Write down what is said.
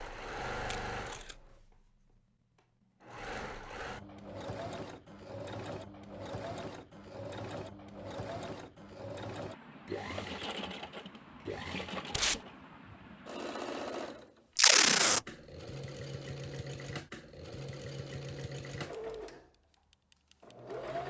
(no speech)